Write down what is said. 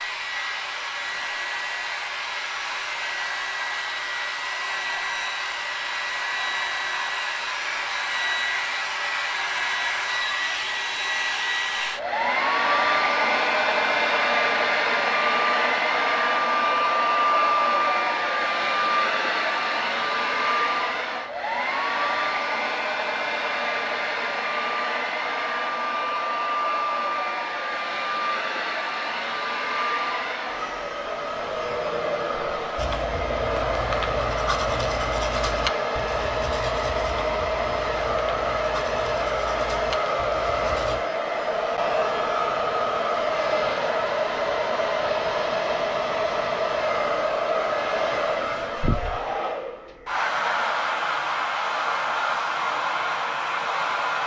(no speech)